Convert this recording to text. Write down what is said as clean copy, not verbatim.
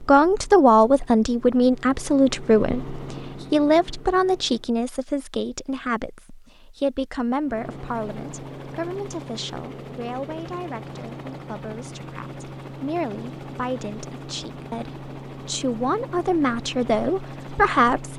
Going to the wall with Undie would mean absolute ruin. He lived but on the cheekiness of his gait and habits. He had become Member of Parliament, government official, railway director, and club aristocrat, merely by dint of cheek. To one other matter, though, perhaps